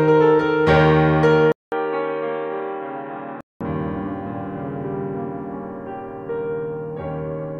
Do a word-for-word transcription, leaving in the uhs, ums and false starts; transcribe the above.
(no speech)